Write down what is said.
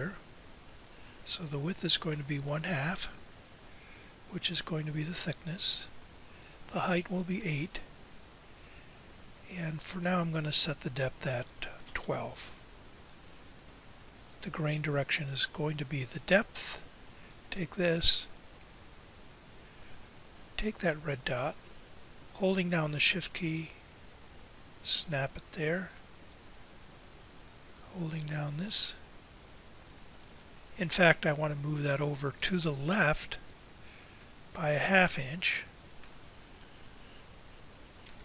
So the width is going to be 1/2, which is going to be the thickness. The height will be 8. And for now I'm going to set the depth at 12. The grain direction is going to be the depth. Take this, take that red dot, holding down the Shift key, snap it there, holding down this. In fact, I want to move that over to the left by a 1/2 inch.